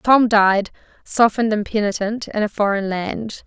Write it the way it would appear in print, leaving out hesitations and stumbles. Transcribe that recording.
Tom died, softened and penitent, in a foreign land.